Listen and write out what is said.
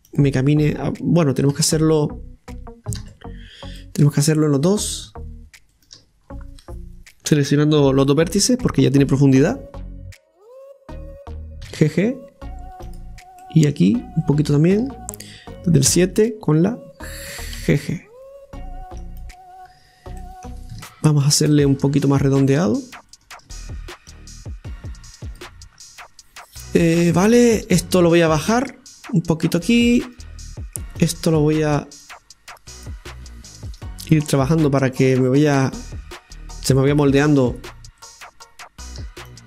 me camine... Bueno, tenemos que hacerlo... Tenemos que hacerlo en los dos. Seleccionando los dos vértices porque ya tiene profundidad. GG. Y aquí un poquito también. Desde el 7 con la GG. Vamos a hacerle un poquito más redondeado. Vale, esto lo voy a bajar un poquito aquí. Esto lo voy a ir trabajando para que se me vaya moldeando